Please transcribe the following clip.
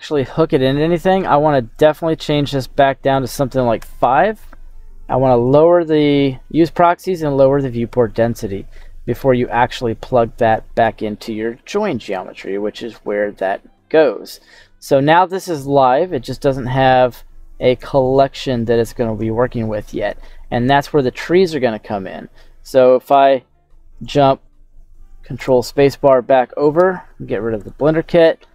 actually hook it into anything, I want to definitely change this back down to something like 5. I want to lower the use proxies and lower the viewport density before you actually plug that back into your join geometry, which is where that goes. So now this is live. It just doesn't have a collection that it's going to be working with yet, and that's where the trees are going to come in. So if I jump Control spacebar back over, get rid of the Blender kit,